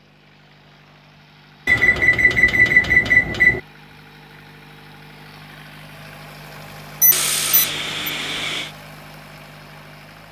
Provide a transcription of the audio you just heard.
(no speech)